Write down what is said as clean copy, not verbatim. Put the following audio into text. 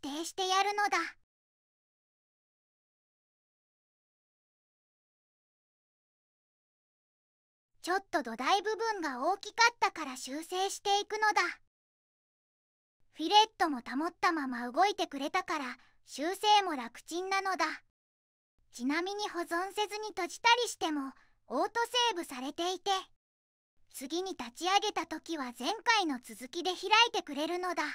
底してやるのだ。ちょっと土台部分が大きかったから修正していくのだ。フィレットも保ったまま動いてくれたから修正も楽ちんなのだ。ちなみに保存せずに閉じたりしてもオートセーブされていて、次に立ち上げた時は前回の続きで開いてくれるのだ。